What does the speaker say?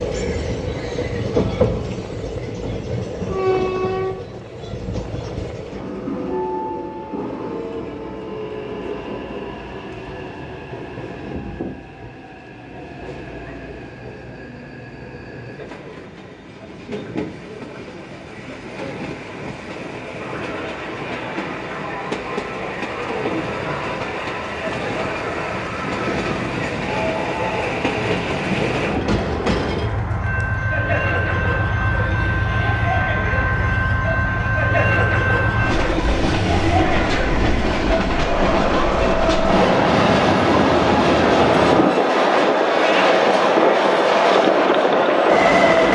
(no speech)